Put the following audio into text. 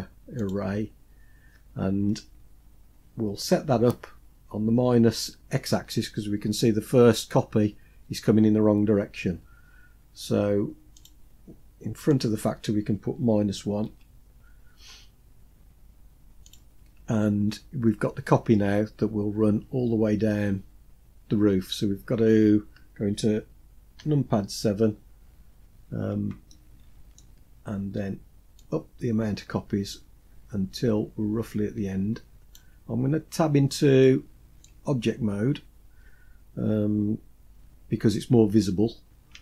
array, and we'll set that up on the minus x-axis because we can see the first copy is coming in the wrong direction. So in front of the factor we can put -1, and we've got the copy now that will run all the way down the roof. So we've got to go into numpad 7 and then up the amount of copies until we're roughly at the end. I'm going to tab into object mode because it's more visible,